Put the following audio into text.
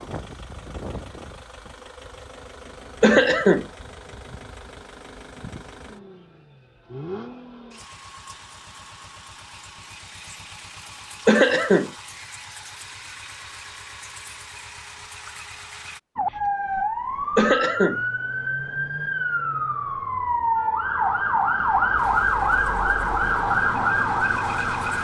(no speech)